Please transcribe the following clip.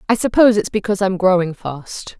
I suppose it's because I'm growing fast.